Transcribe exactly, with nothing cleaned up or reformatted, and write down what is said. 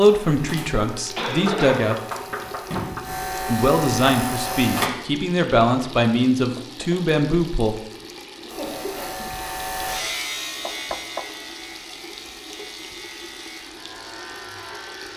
Load from tree trunks, these dugouts are well designed for speed, keeping their balance by means of two bamboo poles.